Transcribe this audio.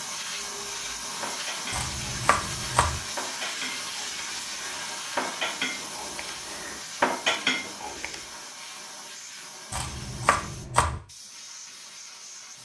(no speech)